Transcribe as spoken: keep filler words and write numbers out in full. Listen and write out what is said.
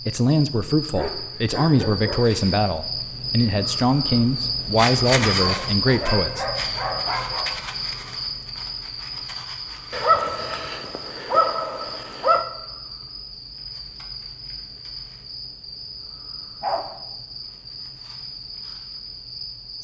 Its lands were fruitful, its armies were victorious in battle, and it had strong kings, wise lawgivers, and great poets.